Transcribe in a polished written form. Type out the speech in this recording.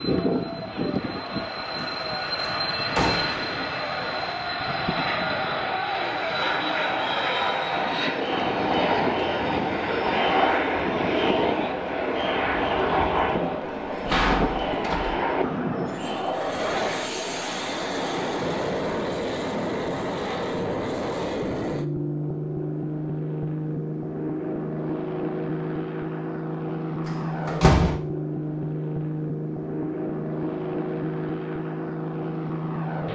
(no speech)